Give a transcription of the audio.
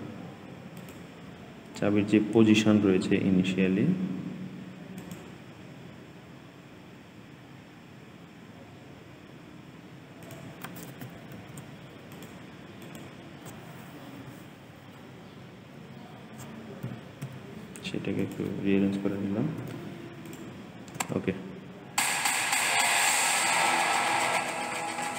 চাবির যে পজিশন রয়েছে ইনিশিয়ালি সেটাকে একটু রিঅ্যারেঞ্জ করে নিলাম। ওকে।